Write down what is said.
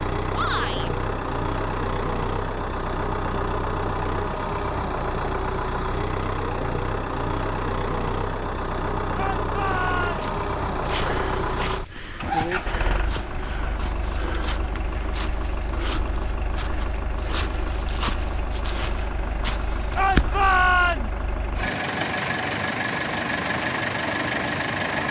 Advance!